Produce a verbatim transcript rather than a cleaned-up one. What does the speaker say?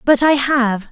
But I have.